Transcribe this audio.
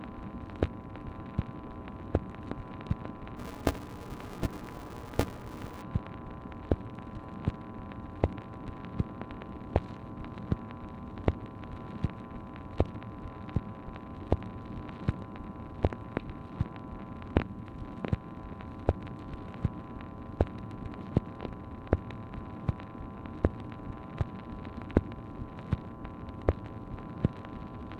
(no speech)